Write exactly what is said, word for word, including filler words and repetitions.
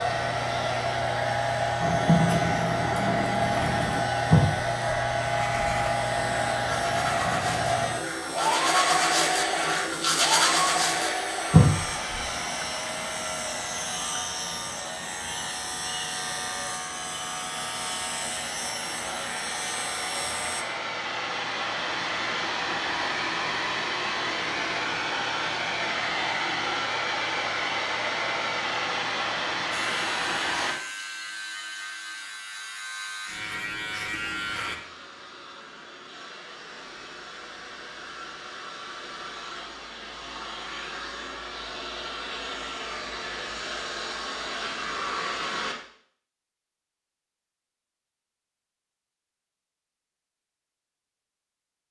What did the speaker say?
(no speech)